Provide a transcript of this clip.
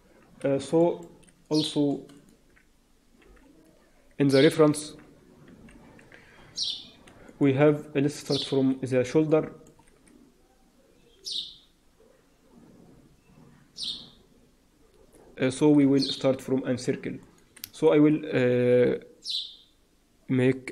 So also in the reference we have, let's start from the shoulder. So we will start from a circle. So I will make